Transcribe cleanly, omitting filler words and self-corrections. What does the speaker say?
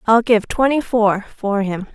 I'll give 24 for him.